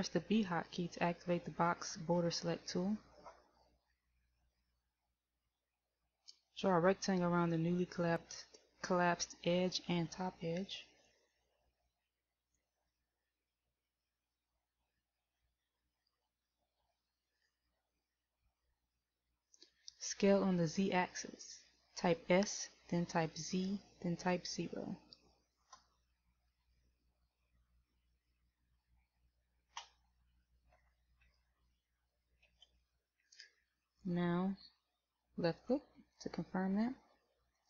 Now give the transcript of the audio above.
Press the B hotkey to activate the box border select tool. Draw a rectangle around the newly collapsed edge and top edge. Scale on the Z-axis. Type S, then type Z, then type 0. Now, left click to confirm that.